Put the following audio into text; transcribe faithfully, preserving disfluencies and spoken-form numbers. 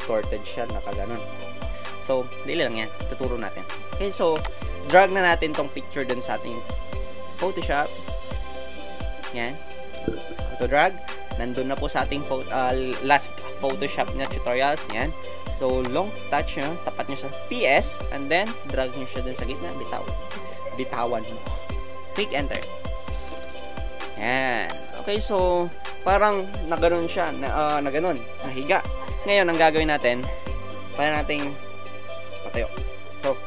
shortage siya, nakaganon. So, dili lang yan. Tuturo natin. Okay, so, drag na natin tong picture dun sa ating Photoshop. Yan. Ito drag. Nandun na po sa ating uh, last Photoshop na tutorials. Yan. So, long touch nyo. Tapat nyo sa P S. And then, drag nyo siya dun sa gitna. Bitaw. Bitawan mo. Click enter. Yan. Okay, so, parang naganon siya. Na, uh, naganon. Nahiga. Ngayon, ang gagawin natin, para nating patayo. So,